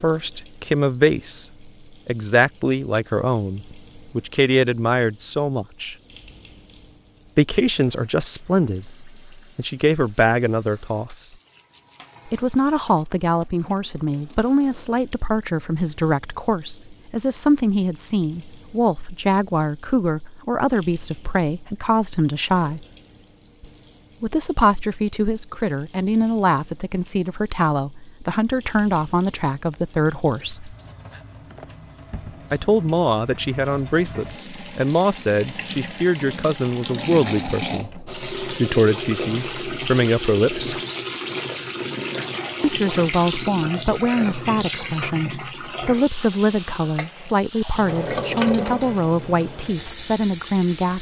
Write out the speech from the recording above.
first Kim of vase, exactly like her own, which Katie had admired so much. Vacations are just splendid, and she gave her bag another toss. It was not a halt the galloping horse had made, but only a slight departure from his direct course, as if something he had seen, wolf, jaguar, cougar, or other beast of prey, had caused him to shy. With this apostrophe to his critter ending in a laugh at the conceit of her tallow, the hunter turned off on the track of the third horse. I told Ma that she had on bracelets, and Ma said she feared your cousin was a worldly person, retorted Cece, trimming up her lips. Features are well formed, but wearing a sad expression. The lips of livid color, slightly parted, showing a double row of white teeth set in a grim gash